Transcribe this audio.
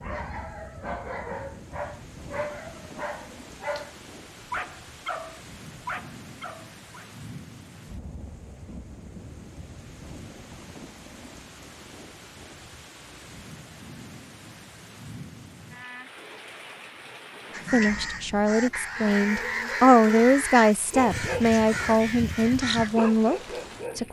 Finished, Charlotte exclaimed. "Oh, there's Guy's step. May I call him in to have one look?"